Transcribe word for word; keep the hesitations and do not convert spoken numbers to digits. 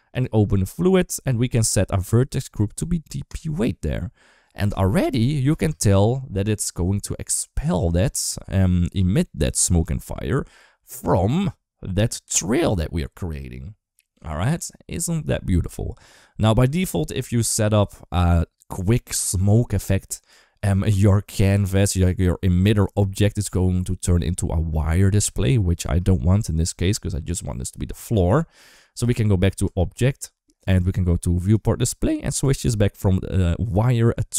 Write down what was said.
and open a fluid, and we can set our vertex group to be D P weight there. And already you can tell that it's going to expel that, um, emit that smoke and fire from that trail that we are creating. Alright, isn't that beautiful? Now by default, if you set up a quick smoke effect, um, your canvas, your, your emitter object is going to turn into a wire display, which I don't want in this case because I just want this to be the floor. So we can go back to object and we can go to viewport display and switch this back from uh, wire